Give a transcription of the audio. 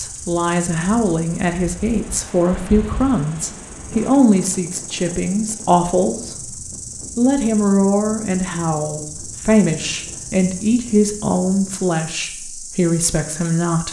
lies howling at his gates for a few crumbs. He only seeks chippings, offals. Let him roar and howl, famish, and eat his own flesh. He respects him not.